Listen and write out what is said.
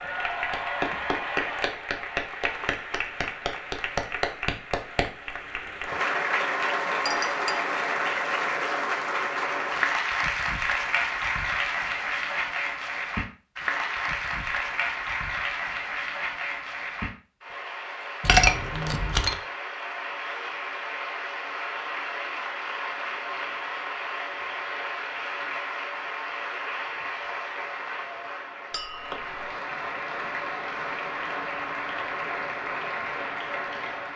(no speech)